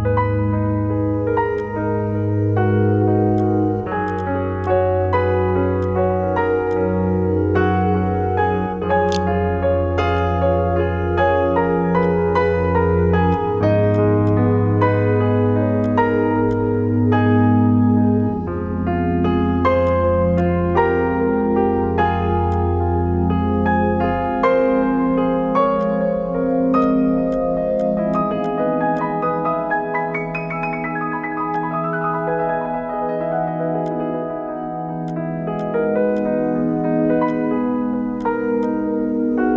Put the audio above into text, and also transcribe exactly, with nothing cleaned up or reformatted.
(no speech)